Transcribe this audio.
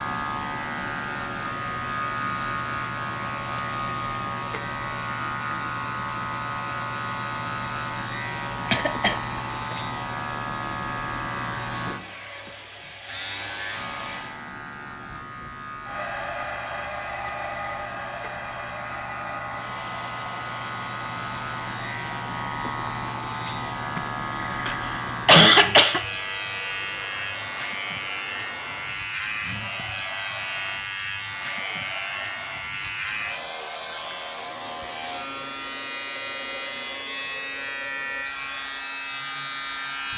(no speech)